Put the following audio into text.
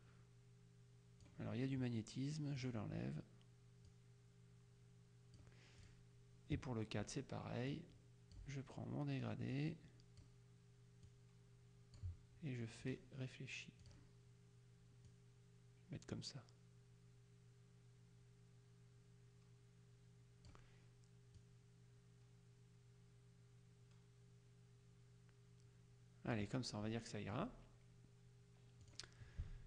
Alors il y a du magnétisme, je l'enlève. Et pour le 4, c'est pareil. Je prends mon dégradé et je fais réfléchi. Je vais mettre comme ça. Allez, comme ça, on va dire que ça ira.